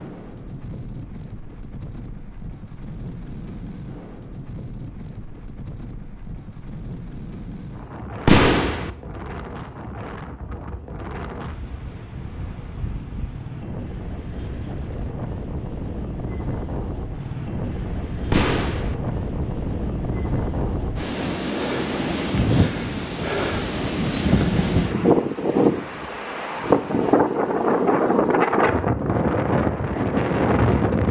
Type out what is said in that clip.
(no speech)